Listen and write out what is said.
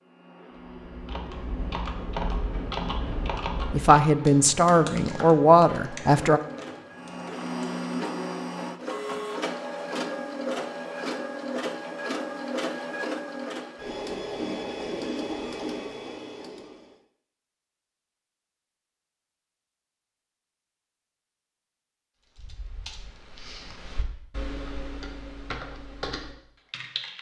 If I had been starving or water after